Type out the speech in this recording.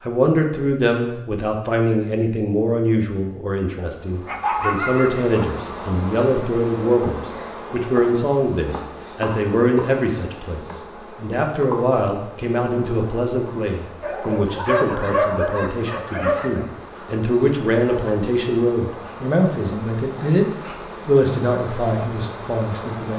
I wandered through them without finding anything more unusual or interesting than summer tanagers and yellow-throated warblers, which were in song there, as they were in every such place, and after a while came out into a pleasant glade, from which different parts of the plantation could be seen, and through which ran a plantation road. Your mouth isn't with it, is it? Willis did not reply. He was falling asleep again.